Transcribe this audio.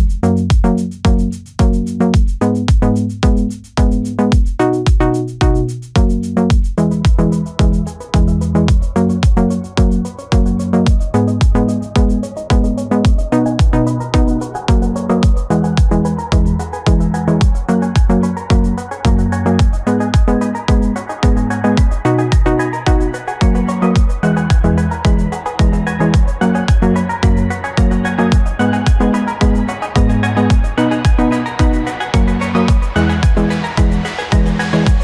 (no speech)